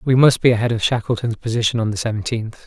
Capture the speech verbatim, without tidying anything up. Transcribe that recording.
We must be ahead of Shackleton's position on the seventeenth.